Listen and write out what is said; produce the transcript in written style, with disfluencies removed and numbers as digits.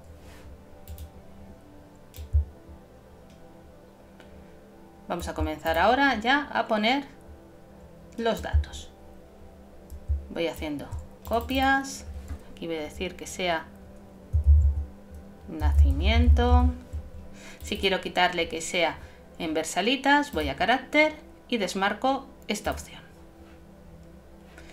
Vamos a comenzar ahora ya a poner los datos. Voy haciendo copias. Aquí voy a decir que sea nacimiento. Si quiero quitarle que sea en versalitas, voy a carácter y desmarco esta opción.